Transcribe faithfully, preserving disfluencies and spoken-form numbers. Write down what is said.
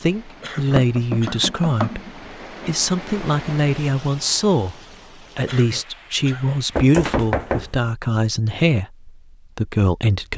think the lady you described is something like a lady I once saw. At least, she was beautiful with dark eyes and hair." The girl entered